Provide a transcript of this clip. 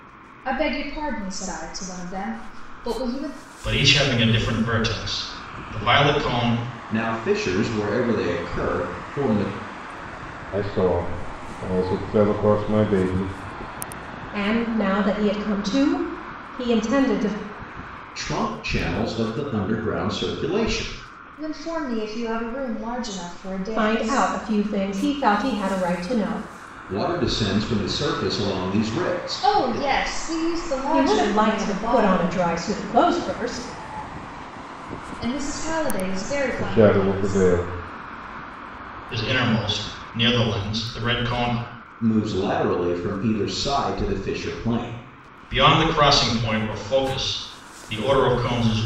I beg your pardon, said I to one of them, but will you... But each having a different vertex. The violet cone... Now fissures, wherever they occur, form the... I saw, as it fell across my baby. And now that he had come to, he intended to... trunk channels of the underground circulation. You inform me if you have a room large enough for a day. Find out a few things he felt he had a right to know. Water descends from the surface along these ribs. Oh, yes. We use the large... He would have liked to put on a dry suit of clothes first. And Mrs. Halliday is very fond of the shadow of the veil is innermost, near the lens, the red cone moves laterally from either side to the fissure plane. Beyond the crossing point or focus, the order of cones is